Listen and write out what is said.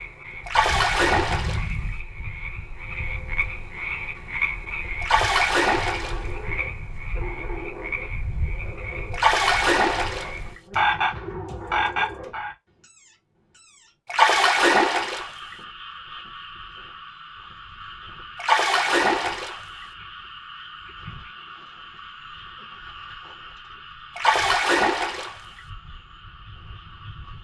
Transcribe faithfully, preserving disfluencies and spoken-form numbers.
(no speech)